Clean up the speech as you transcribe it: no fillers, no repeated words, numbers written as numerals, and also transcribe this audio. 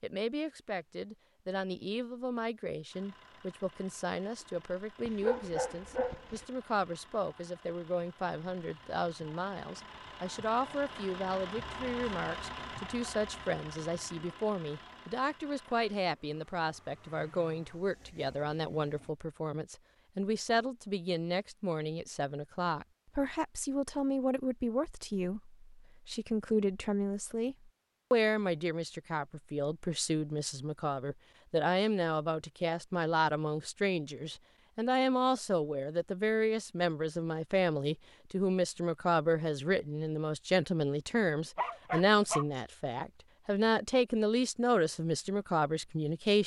It may be expected that on the eve of a migration, which will consign us to a perfectly new existence, Mr. Micawber spoke as if they were going 500,000 miles, I should offer a few valedictory remarks to two such friends as I see before me. The doctor was quite happy in the prospect of our going to work together on that wonderful performance, and we settled to begin next morning at 7 o'clock. "Perhaps you will tell me what it would be worth to you," she concluded tremulously. "Where, my dear Mr. Copperfield," pursued Mrs. Micawber, "that I am now about to cast my lot among strangers, and I am also aware that the various members of my family, to whom Mr. Micawber has written in the most gentlemanly terms, announcing that fact, have not taken the least notice of Mr. Micawber's communication.